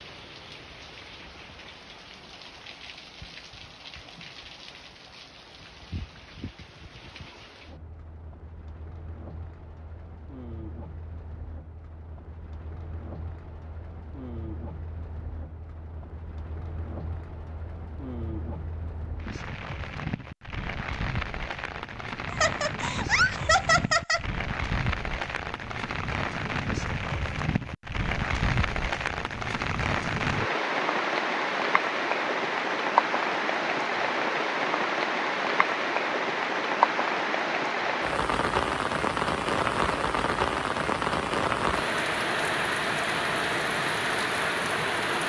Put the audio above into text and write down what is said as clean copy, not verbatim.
(no speech)